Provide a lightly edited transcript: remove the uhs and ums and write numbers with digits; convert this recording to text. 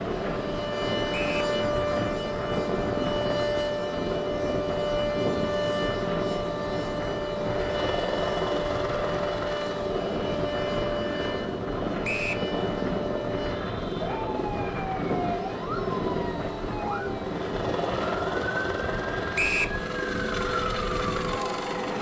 (no speech)